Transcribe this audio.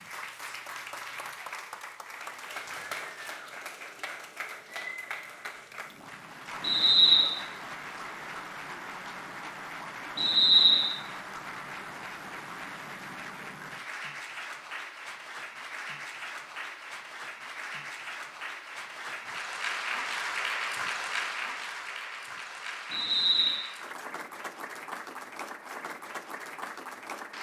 (no speech)